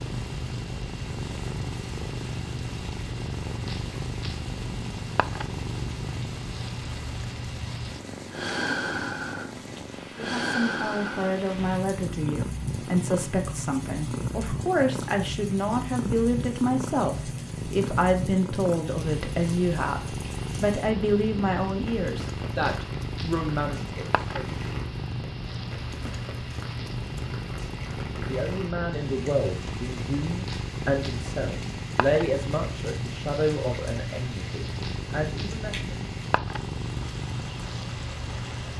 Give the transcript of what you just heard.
Part of my letter to you and suspect something. Of course, I should not have believed it myself if I'd been told of it as you have, but I believe my own ears. That Roan Mountain Gate. The only man in the world between you and himself lay as much as the shadow of an enmity, and even that